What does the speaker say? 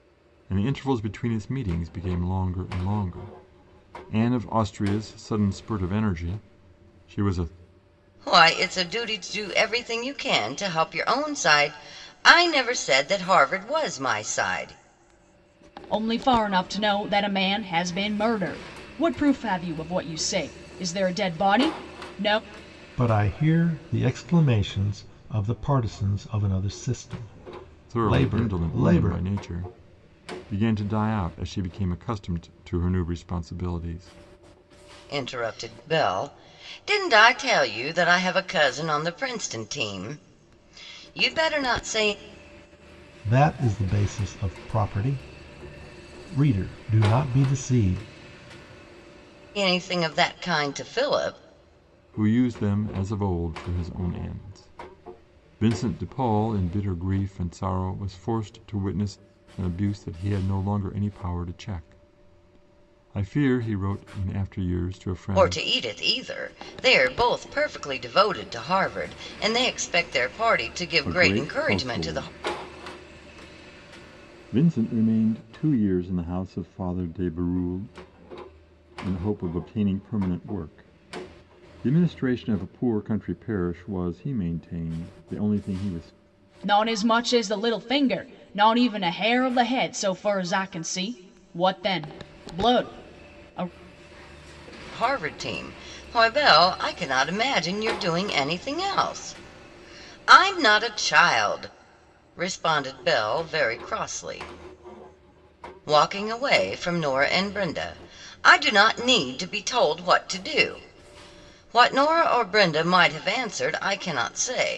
and the intervals between its meetings became longer and longer. Anne of Austria's sudden spurt of energy Why, it's a duty to do everything you can to help your own side. I never said that Harvard was my side. Only far enough to know that a man has been murdered. What proof have you of what you say? Is there a dead body? No. But I hear the exclamations of the partisans of another system. Thoroughly indolent by nature, began to die out as she became accustomed to her new responsibilities. Interrupted Belle. Didn't I tell you that I have a cousin on the Princeton team? You'd better not say... That is the basis of property. Reader, do not be deceived. Anything of that kind to Philip, who used them as of old for his own ends. Vincent de Paul, in bitter grief and sorrow, was forced to witness an abuse that he had no longer any power to check. I fear, he wrote in after years to a friend, or to Edith either. They are both perfectly devoted to Harvard, and they expect their party to give great encouragement to the... Vincent remained 2 years in the house of Father de Bérulle in the hope of obtaining permanent work. The administration of a poor country parish was, he maintained, the only thing he was... Not as much as the little finger, not even a hair of the head so far as I can see. What then? Blood. Harvard team. Why, Belle, I cannot imagine you're doing anything else. I'm not a child, responded Belle very crossly, walking away from Nora and Brenda. I do not need to be told what to do. What Nora or Brenda might have answered, I cannot say.